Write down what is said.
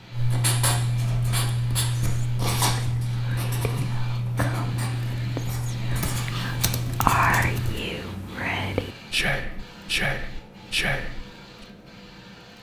Are you ready? J.